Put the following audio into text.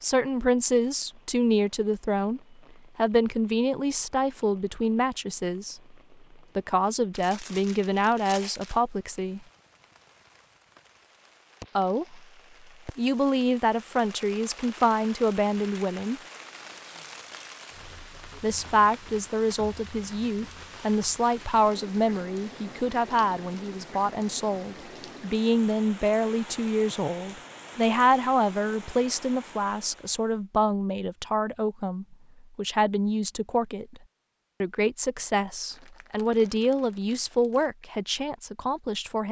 Certain princes, too near to the throne, have been conveniently stifled between mattresses, the cause of death being given out as apoplexy." "Oh? You believe that effrontery is confined to abandoned women?" "This fact is the result of his youth and the slight powers of memory he could have had when he was bought and sold, being then barely 2 years old. They had, however, placed in the flask a sort of bung made of tarred oakum, which had been used to cork it. What a great success, and what a deal of useful work had chance accomplished for him!